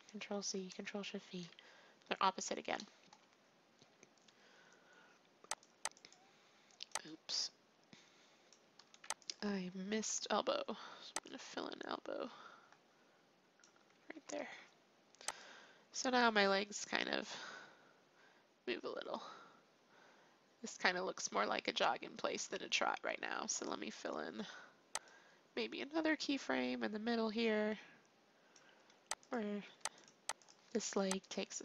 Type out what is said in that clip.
Control C, Control Shift V. They're opposite again. Oops. I missed elbow, so I'm going to fill in elbow right there. So now my legs kind of move a little. This kind of looks more like a jog in place than a trot right now, so let me fill in maybe another keyframe in the middle here, where this leg takes a